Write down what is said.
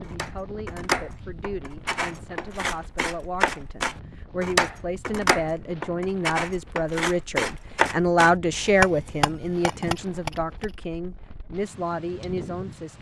to be totally unfit for duty and sent to the hospital at Washington, where he was placed in a bed adjoining that of his brother Richard, and allowed to share with him in the attentions of Dr. King, Miss Lottie, and his own sister.